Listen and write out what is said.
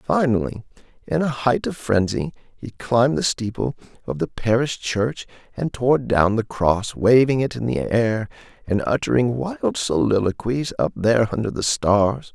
Finally, in a height of frenzy, he climbed the steeple of the parish church and tore down the cross, waving it in the air and uttering wild soliloquies up there under the stars.